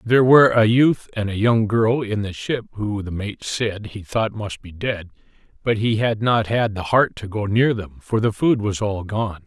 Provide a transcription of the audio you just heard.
There were a youth and a young girl in the ship who the mate said he thought must be dead, but he had not had the heart to go near them, for the food was all gone.